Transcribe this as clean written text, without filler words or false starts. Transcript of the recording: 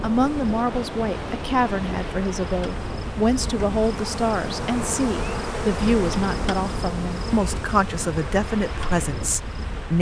Among the marbles white a cavern had for his abode, whence to behold the stars, and see, the view was not cut off from them. Most conscious of a definite presence,